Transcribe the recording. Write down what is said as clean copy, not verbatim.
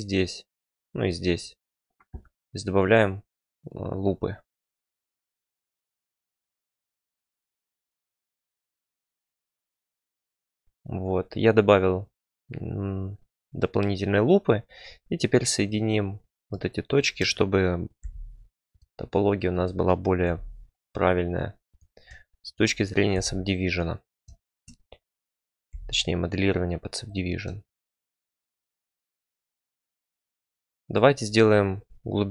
здесь, ну и здесь. То есть добавляем лупы. Вот, я добавил дополнительные лупы. И теперь соединим вот эти точки, чтобы топология у нас была более правильная с точки зрения Subdivision. Точнее, моделирования под Subdivision. Давайте сделаем глубину